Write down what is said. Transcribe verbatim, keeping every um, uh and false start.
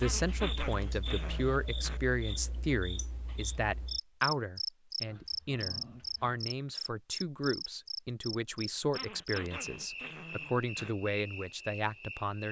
The central point of the pure experience theory is that outer and inner are names for two groups into which we sort experiences, according to the way in which they act upon their